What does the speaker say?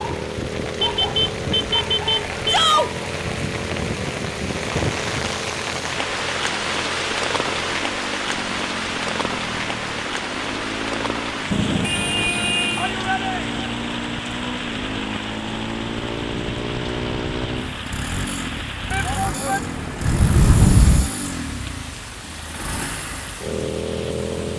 (no speech)